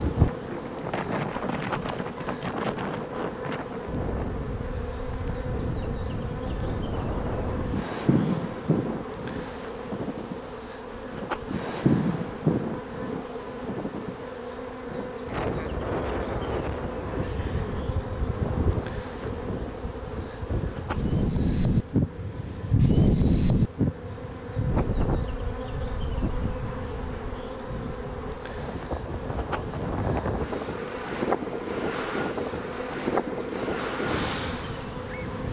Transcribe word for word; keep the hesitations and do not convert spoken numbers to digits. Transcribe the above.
(no speech)